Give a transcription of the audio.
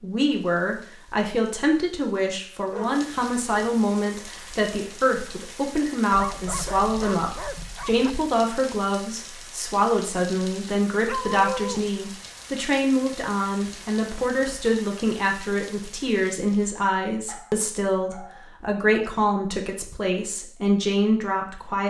I feel tempted to wish for one homicidal moment that the earth would open her mouth and swallow them up. Jane pulled off her gloves, swallowed suddenly, then gripped the doctor's knee. The train moved on, and the porter stood looking after it with tears in his eyes. It was stilled. A great calm took its place, and Jane dropped quietly